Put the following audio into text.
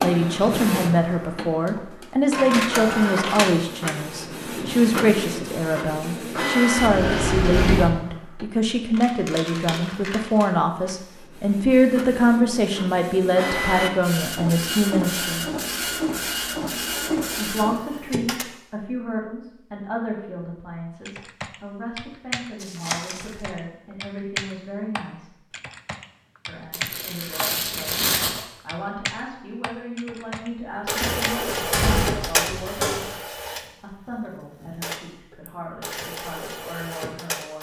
Lady Chiltern had met her before, and as Lady Chiltern was always generous, she was gracious to Arabella. She was sorry to see Lady Drummond, because she connected Lady Drummond with the Foreign Office and feared that the conversation might be led to Patagonia and its new minister. With lots of trees, a few hurdles, and other field appliances, a rustic banqueting hall was prepared, and everything was very nice. I want to ask you whether you would like me to ask you a thunderbolt at her feet could hardly surprise or annoy her more.